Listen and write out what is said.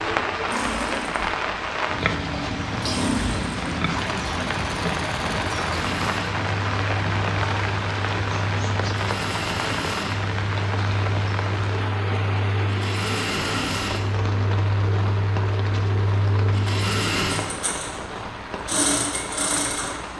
(no speech)